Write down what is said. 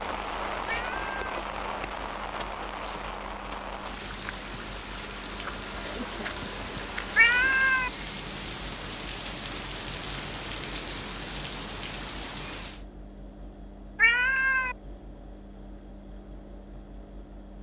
(no speech)